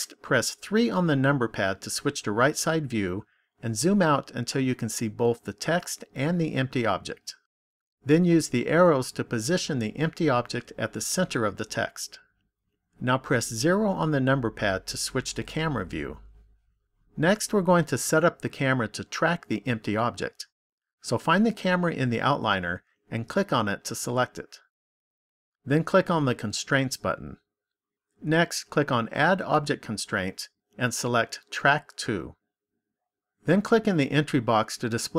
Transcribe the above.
press 3 on the number pad to switch to right side view and zoom out until you can see both the text and the empty object. Then use the arrows to position the empty object at the center of the text. Now press 0 on the number pad to switch to camera view. Next, we're going to set up the camera to track the empty object. So find the camera in the outliner and click on it to select it. Then click on the Constraints button. Next, click on Add Object Constraint and select Track To. Then click in the entry box to display